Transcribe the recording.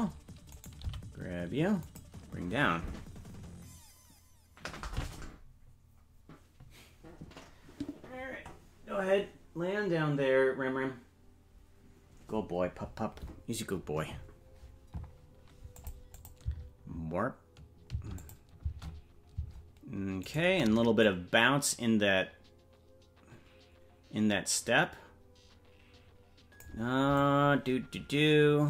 Grab you. Bring down. Alright. Go ahead. Lay on down there, Rim. Good boy, Pup. He's a good boy. Warp. Okay, and a little bit of bounce in that step. Do.